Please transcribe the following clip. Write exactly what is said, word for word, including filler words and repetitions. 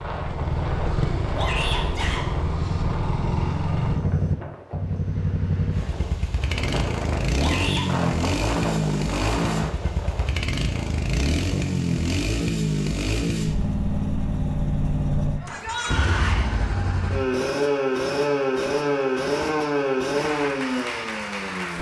(no speech)